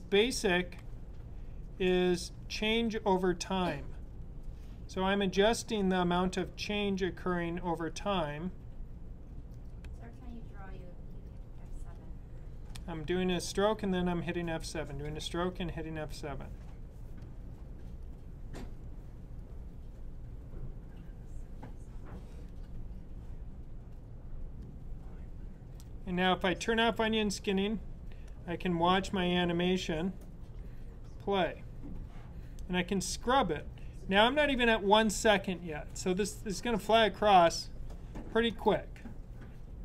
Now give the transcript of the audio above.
Basic is change over time. So I'm adjusting the amount of change occurring over time. Sir, can you draw F7? I'm doing a stroke and then I'm hitting F7. Doing a stroke and hitting F7. And now if I turn off onion skinning, I can watch my animation play. And I can scrub it. Now I'm not even at 1 second yet, so this is going to fly across pretty quick.